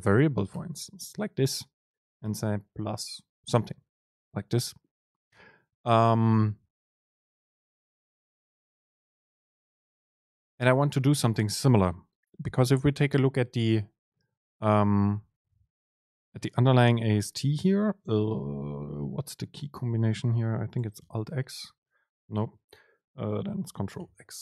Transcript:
variable, for instance, like this, and say plus something like this. And I want to do something similar, because if we take a look at the underlying AST here, what's the key combination here? I think it's Alt X. No, then it's Control X.